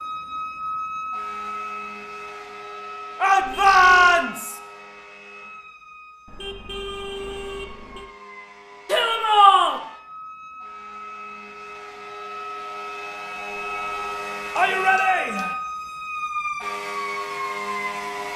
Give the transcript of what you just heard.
Advance! Kill them all! Are you ready?